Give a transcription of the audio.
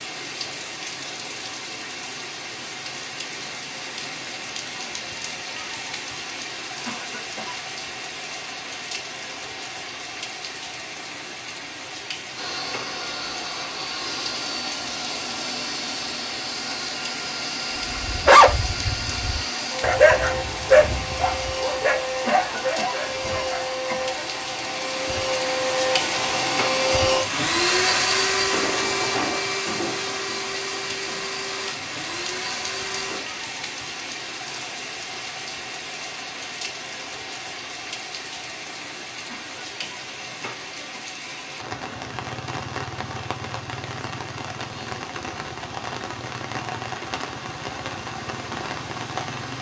(no speech)